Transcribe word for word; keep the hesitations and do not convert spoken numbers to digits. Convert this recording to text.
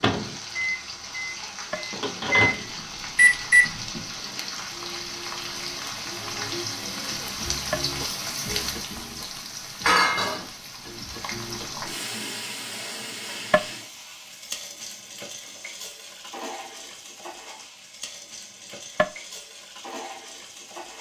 (no speech)